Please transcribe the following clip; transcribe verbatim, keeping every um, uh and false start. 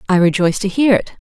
I rejoice to hear it.